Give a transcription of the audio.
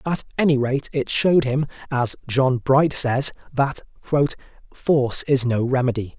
At any rate, it showed him, as John Bright says, that, quote, force is no remedy.